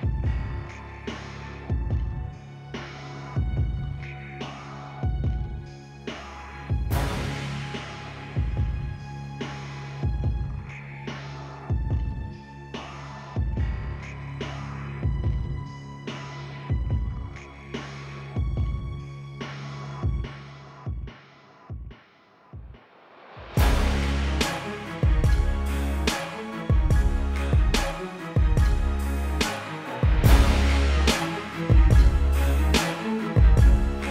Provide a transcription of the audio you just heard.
(no speech)